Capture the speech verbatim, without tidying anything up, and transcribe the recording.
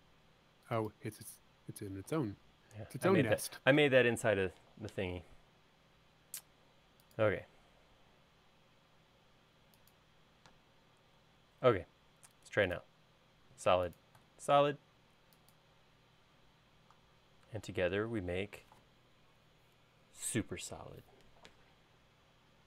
Oh, it's it's, it's in its own. Yeah, it's its own I nest. That, I made that inside of the thingy. Okay. Okay. Let's try now. Solid. Solid. And together we make super solid.